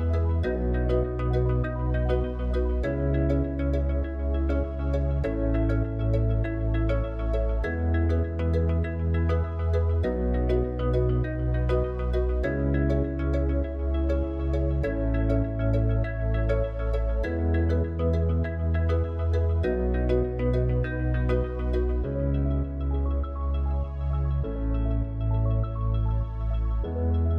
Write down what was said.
(no speech)